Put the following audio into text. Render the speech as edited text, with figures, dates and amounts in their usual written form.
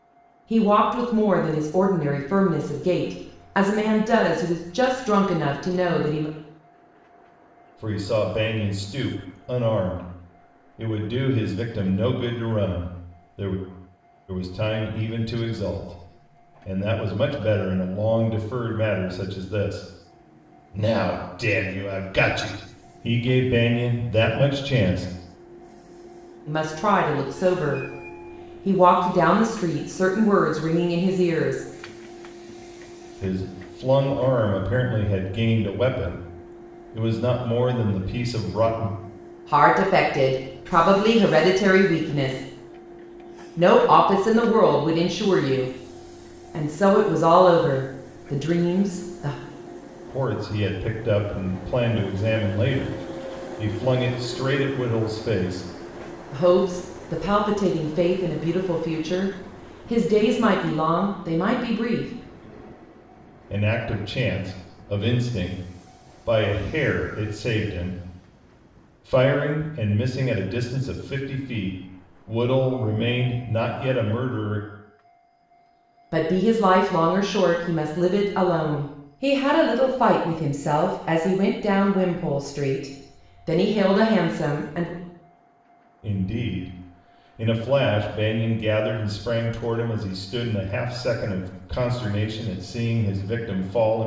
He walked with more than his ordinary firmness of gait, as a man does who is just drunk enough to know that he... For he saw Banyan stoop, unarmed. It would do his victim no good to run. There was time even to exult, and that was much better in a long-deferred matter such as this. Now, damn you, I've got you. He gave Banyan that much chance. He must try to look sober. He walked down the street, certain words ringing in his ears. His flung arm apparently had gained a weapon. It was not more than the piece of rotten... Heart affected, probably hereditary weakness. No office in the world would insure you. And so it was all over. The dreams, the... reports he had picked up and planned to examine later. He flung it straight at Whittle's face. Hopes, the palpitating faith in a beautiful future. His days might be long, they might be brief. An act of chance, of instinct. By a hair it saved him. Firing and missing at a distance of 50 feet, Whittle remained not yet a murderer. But be his life long or short, he must live it alone. He had a little fight with himself as he went down Wimpole Street. Then he hailed a hansom and... Indeed. In a flash, Banyan gathered and sprang toward him as he stood in a half-second of consternation at seeing his victim fall